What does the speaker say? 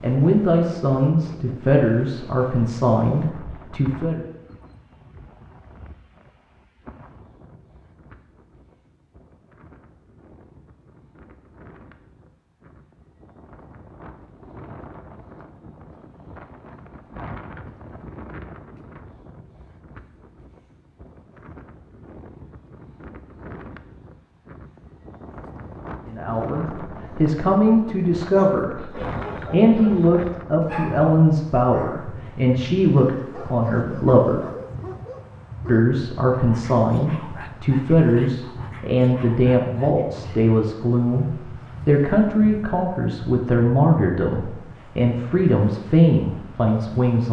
And when thy sons to fetters are consigned, to fetters. His coming to discover, and he looked up to Ellen's bower, and she looked on her lover. Fetters are consigned to fetters, and the damp vault's dayless gloom their country conquers with their martyrdom, and freedom's fame finds wings